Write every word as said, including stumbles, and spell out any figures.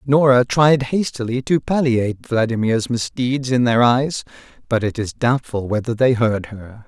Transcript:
Nora tried hastily to palliate Vladimir's misdeeds in their eyes, but it is doubtful whether they heard her.